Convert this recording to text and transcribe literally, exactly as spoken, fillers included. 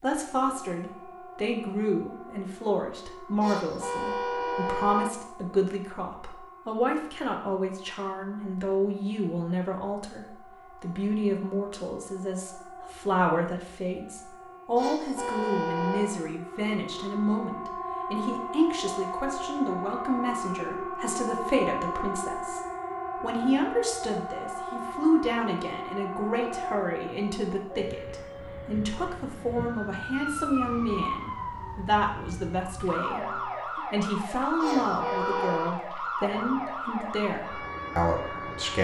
Thus fostered, they grew and flourished marvelously, and promised a goodly crop. A wife cannot always charm, and though you will never alter, the beauty of mortals is as a flower that fades. All his gloom and misery vanished in a moment, and he anxiously questioned the welcome messenger as to the fate of the princess. When he understood this, he flew down again in a great hurry into the thicket, and took the form of a handsome young man. That was the best way, and he fell in love with the girl then and there. Our